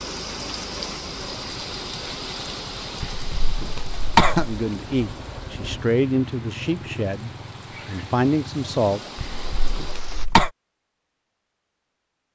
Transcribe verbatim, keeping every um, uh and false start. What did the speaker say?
I'm going to eat. She strayed into the sheep shed, and finding some salt,